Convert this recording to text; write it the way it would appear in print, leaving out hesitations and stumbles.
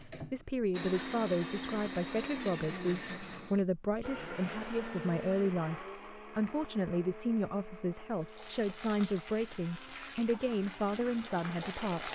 This period with his father is described by Frederick Roberts as one of the brightest and happiest of my early life. Unfortunately, the senior officer's health showed signs of breaking, and again father and son had to part.